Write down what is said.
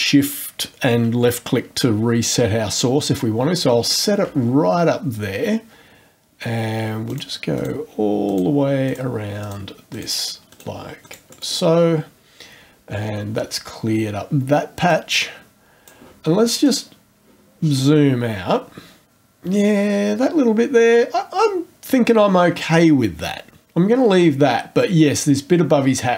shift and left click to reset our source if we want to. So I'll set it right up there, and we'll just go all the way around this like so, and that's cleared up that patch. And let's just zoom out. Yeah, that little bit there, I'm thinking I'm okay with that. I'm going to leave that, but yes, this bit above his hat